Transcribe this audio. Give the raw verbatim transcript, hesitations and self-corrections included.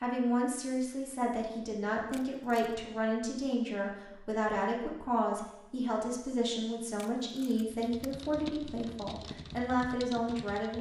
having once seriously said that he did not think it right to run into danger without adequate cause, he held his position with so much ease that he could afford to be playful and laugh at his own dread of